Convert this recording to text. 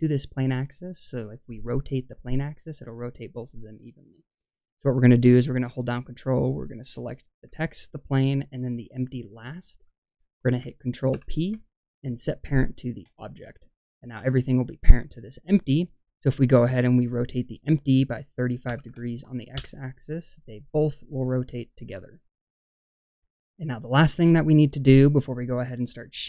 do this plane axis. So if we rotate the plane axis, it'll rotate both of them evenly. So what we're going to do is we're going to hold down Control. We're going to select the text, the plane, and then the empty last. We're going to hit Control P and set parent to the object. And now everything will be parent to this empty. So if we go ahead and we rotate the empty by 35 degrees on the x-axis, they both will rotate together. And now the last thing that we need to do before we go ahead and start